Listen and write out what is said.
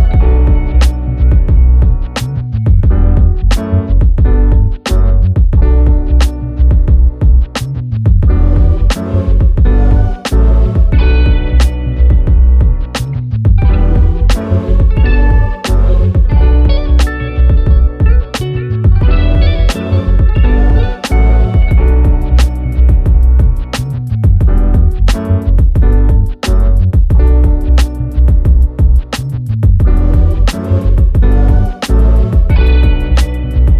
(no speech)